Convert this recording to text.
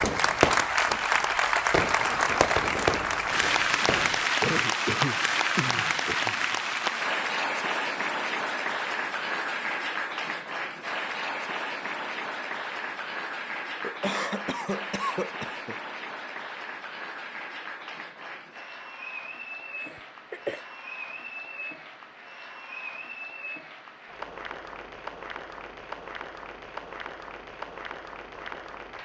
(no speech)